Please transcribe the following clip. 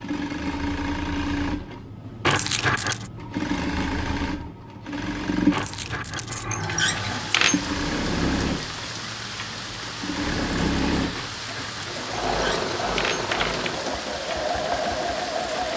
(no speech)